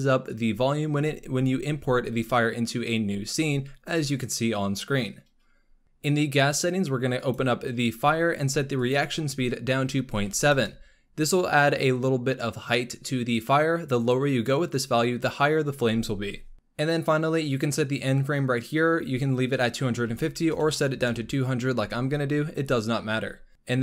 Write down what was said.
up the volume when you import the fire into a new scene, as you can see on screen. In the gas settings, we're going to open up the fire and set the reaction speed down to 0.7. This will add a little bit of height to the fire. The lower you go with this value, the higher the flames will be. And then finally, you can set the end frame right here. You can leave it at 250 or set it down to 200 like I'm going to do. It does not matter.